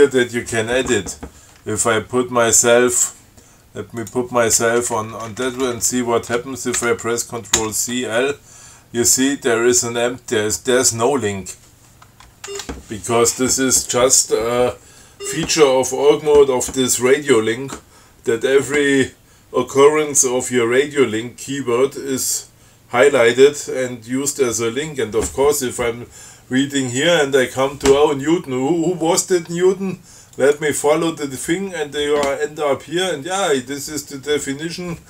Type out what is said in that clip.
that you can edit. If I put myself, let me put myself on that one and see what happens if I press Ctrl C L. You see there is an empty, there's no link, because this is just a feature of org mode of this radio link, that every occurrence of your radio link keyword is highlighted and used as a link. And of course, if I'm reading here and I come to, oh, Newton, who was that Newton? Let me follow the thing, and you end up here, and yeah, this is the definition